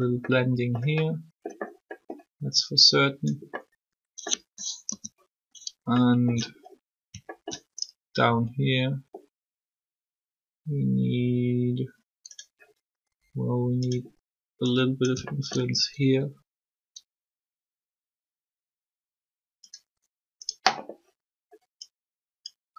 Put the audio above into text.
A little blending here, that's for certain. And down here we need a little bit of influence here.